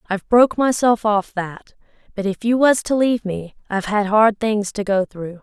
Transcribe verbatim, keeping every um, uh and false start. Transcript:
I've broke myself off that, but if you was to leave me, I've had hard things to go through.